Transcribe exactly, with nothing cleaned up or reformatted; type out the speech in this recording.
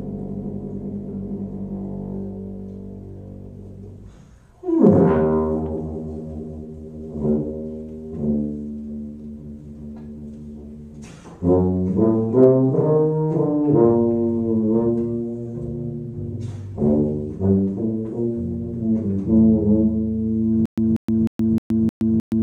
(no speech)